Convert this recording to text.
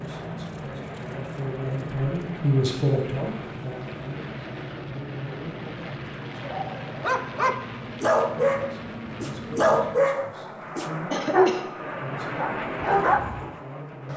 He was full of talk.